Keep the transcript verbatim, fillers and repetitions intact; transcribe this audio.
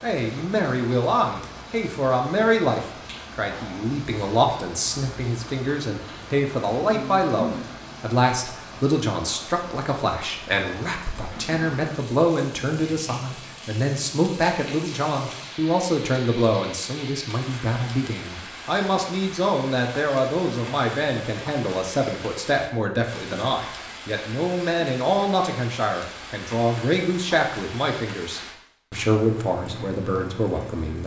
"Hey, marry will I! Hey for a merry life!" cried he, leaping aloft and snapping his fingers, and hey for the life I love! At last Little John struck like a flash, and rap! the Tanner met the blow and turned it aside, and then smote back at Little John, who also turned the blow, and so this mighty battle began. I must needs own that there are those of my band can handle a seven foot staff more deftly than I, yet no man in all Nottinghamshire can draw a grey goose shaft with my fingers. Sherwood Forest, where the birds were welcoming